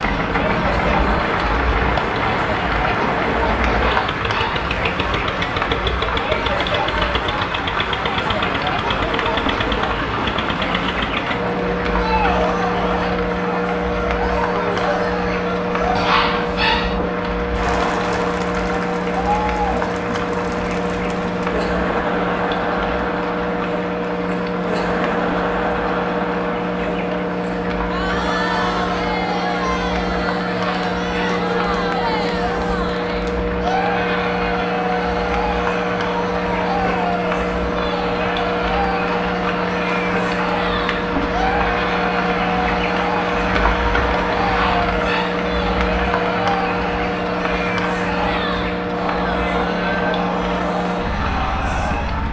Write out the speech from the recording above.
(no speech)